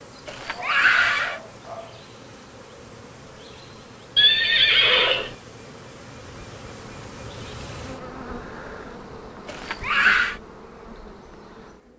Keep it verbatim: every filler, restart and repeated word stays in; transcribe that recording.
(no speech)